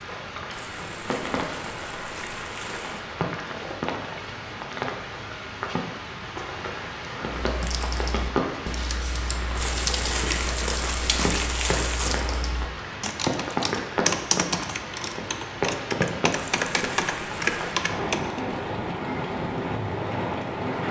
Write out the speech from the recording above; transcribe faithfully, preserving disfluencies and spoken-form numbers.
(no speech)